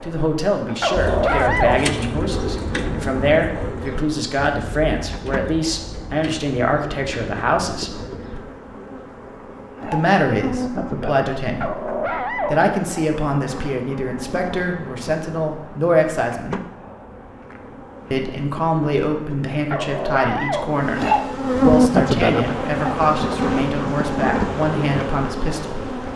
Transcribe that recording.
To the hotel, to be sure, to get our baggage and horses. And from there, if it pleases God, to France, where at least I understand the architecture of the houses. The matter is, replied D'Artagnan, that I can see upon this pier neither inspector, nor sentinel, nor exciseman. And calmly opened the handkerchief tied at each corner, whilst D'Artagnan, ever cautious, remained on horseback, one hand upon his pistol.